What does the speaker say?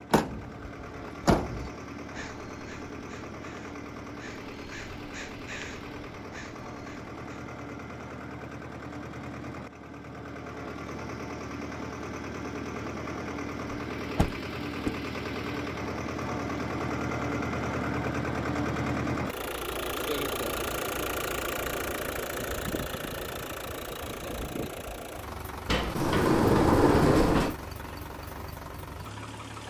(no speech)